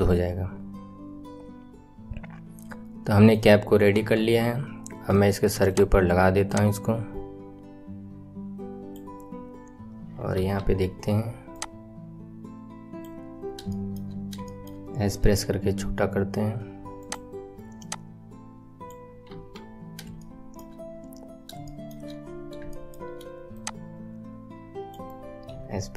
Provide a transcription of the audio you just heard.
हो जाएगा। तो हमने कैप को रेडी कर लिया है। अब मैं इसके सर के ऊपर लगा देता हूँ इसको, और यहाँ पे देखते हैं, ऐसे प्रेस करके छोटा करते हैं।